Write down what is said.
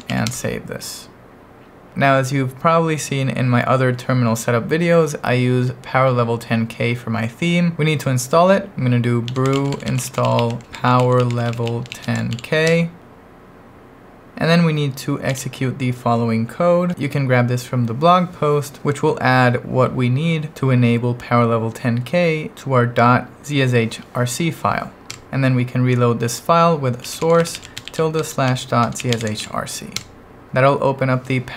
and save this. Now, as you've probably seen in my other terminal setup videos, I use Power Level 10K for my theme. We need to install it. I'm going to do brew install Power Level 10K. And then we need to execute the following code. You can grab this from the blog post, which will add what we need to enable Power Level 10K to our .zshrc file. And then we can reload this file with source /.zshrc. That'll open up the